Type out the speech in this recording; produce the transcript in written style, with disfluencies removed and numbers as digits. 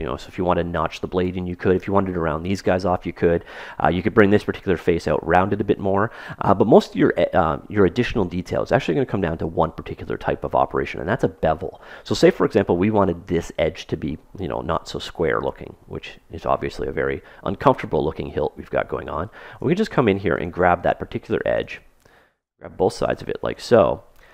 So if you want to notch the blading, you could. If you wanted to round these guys off, you could. You could bring this particular face out, round it a bit more. But most of your additional detail is actually going to come down to one particular type of operation, and that's a bevel. So say, for example, we wanted this edge to be, not so square looking, which is obviously a very uncomfortable looking hilt we've got going on. We can just come in here and grab that particular edge, grab both sides of it like so,